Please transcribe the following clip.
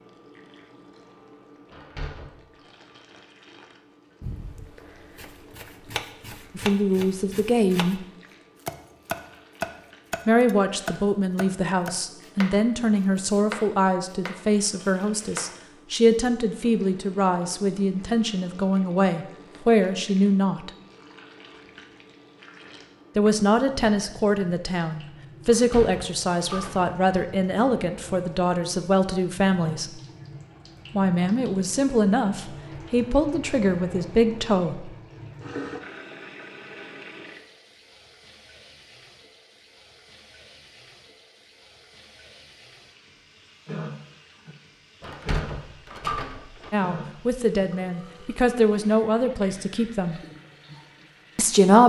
Within the rules of the game. Mary watched the boatman leave the house, and then turning her sorrowful eyes to the face of her hostess, she attempted feebly to rise with the intention of going away, where she knew not. There was not a tennis court in the town. Physical exercise was thought rather inelegant for the daughters of well-to-do families. Why, ma'am, it was simple enough. He pulled the trigger with his big toe. Now, with the dead man, because there was no other place to keep them. Christian